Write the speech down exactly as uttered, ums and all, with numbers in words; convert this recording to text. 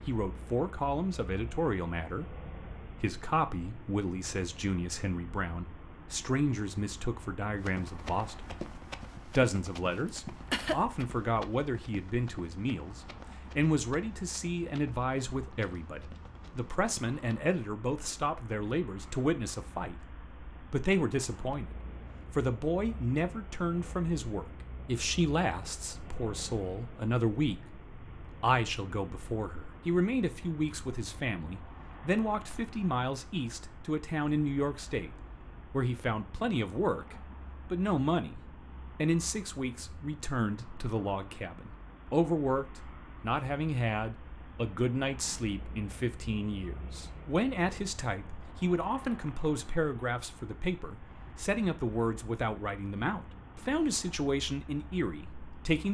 He wrote four columns of editorial matter. His copy, wittily says Junius Henry Brown, strangers mistook for diagrams of Boston. Dozens of letters, often forgot whether he had been to his meals, and was ready to see and advise with everybody. The pressman and editor both stopped their labors to witness a fight, but they were disappointed, for the boy never turned from his work. If she lasts, poor soul, another week, I shall go before her. He remained a few weeks with his family, then walked fifty miles east to a town in New York State, where he found plenty of work, but no money, and in six weeks returned to the log cabin, overworked, not having had a good night's sleep in fifteen years. When at his type, he would often compose paragraphs for the paper, setting up the words without writing them out. Found his situation in Erie, taking